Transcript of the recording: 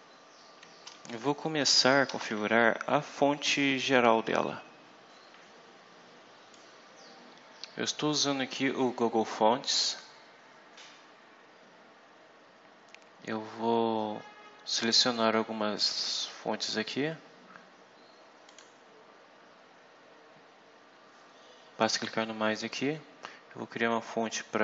Eu vou começar a configurar a fonte geral dela. Eu estou usando aqui o Google Fonts. Eu vou selecionar algumas fontes aqui. Basta clicar no mais aqui. Eu vou criar uma fonte para